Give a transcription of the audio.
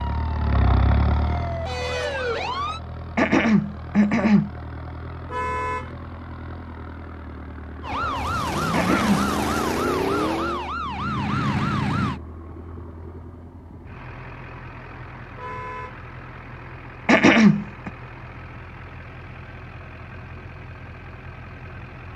(no speech)